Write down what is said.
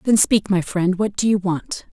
Then speak, my friend, what do you want?